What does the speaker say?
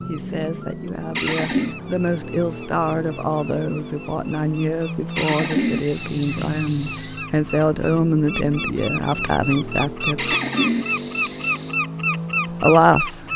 He says that you have here the most ill-starred of all those who fought 9 years before the city of King Priam, and sailed home in the 10th year after having sacked it. Alas,